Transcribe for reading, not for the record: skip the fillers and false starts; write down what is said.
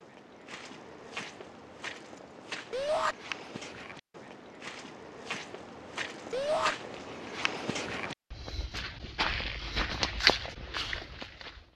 (no speech)